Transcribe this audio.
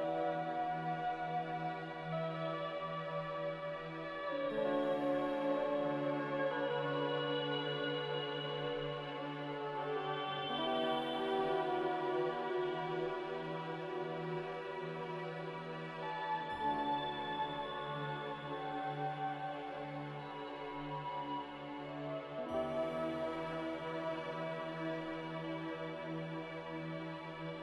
(no speech)